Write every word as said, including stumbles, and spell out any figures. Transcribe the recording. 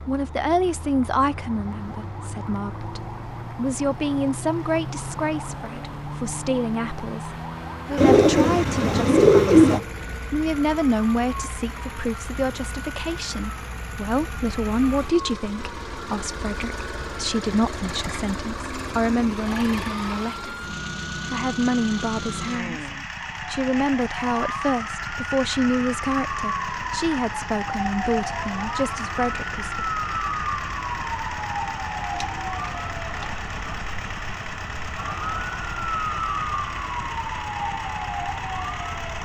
One of the earliest things I can remember, said Margaret, was your being in some great disgrace, Fred, for stealing apples. We have never tried to justify yourself, and we have never known where to seek for proofs of your justification. Well, little one, what did you think? Asked Frederick, as she did not finish her sentence. I remember the name of him in the letters. I have money in Barbara's hands. She remembered how at first, before she knew his character, she had spoken and thought of him just as Frederick was doing.